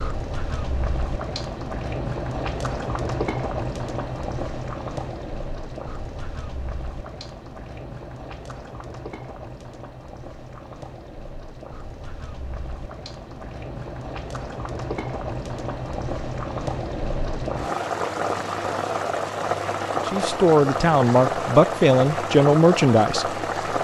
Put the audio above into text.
Chief store of the town, Mark Buck Phelan, General Merchandise.